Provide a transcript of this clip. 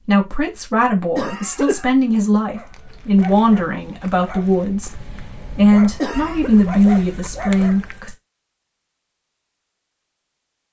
Now Prince Ratibor is still spending his life in wandering about the woods, and not even the beauty of the spring